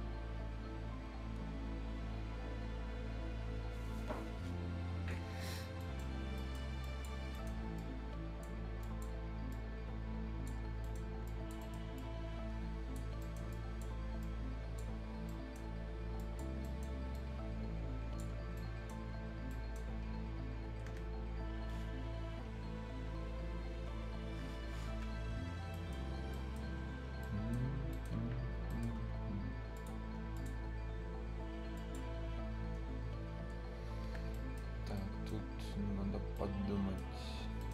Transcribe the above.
Надо подумать.